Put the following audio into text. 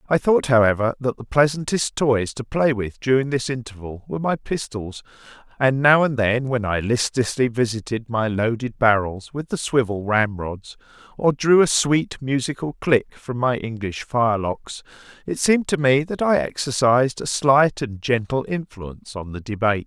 I thought, however, that the pleasantest toys to play with during this interval were my pistols, and now and then, when I listlessly visited my loaded barrels with the swivel ramrods, or drew a sweet musical click from my English firelocks, it seemed to me that I exercised a slight and gentle influence on the debate.